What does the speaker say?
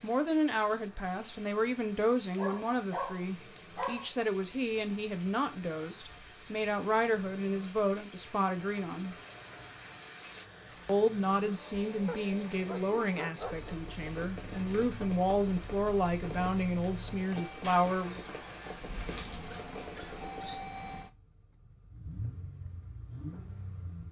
More than an hour had passed, and they were even dozing when one of the three, each said it was he and he had not dozed, made out Riderhood in his boat at the spot agreed on. Old, knotted, seamed, and beamed gave a lowering aspect to the chamber, and roof and walls and floor alike abounding in old smears of flour.